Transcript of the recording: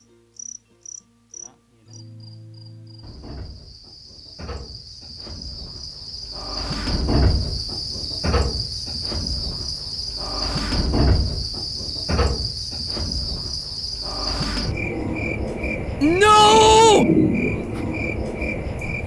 No!